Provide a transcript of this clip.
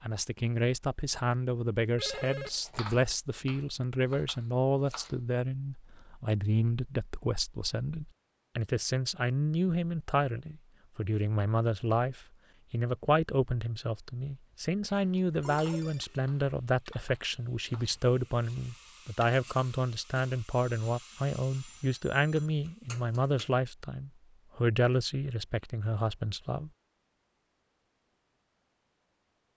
And as the king raised up his hand over the beggars' heads to bless the fields and rivers and all that stood therein, I dreamed that the quest was ended. And it is since I knew him entirely, for during my mother's life he never quite opened himself to me, since I knew the value and splendor of that affection which he bestowed upon me, that I have come to understand and pardon what, I own, used to anger me in my mother's lifetime, her jealousy respecting her husband's love.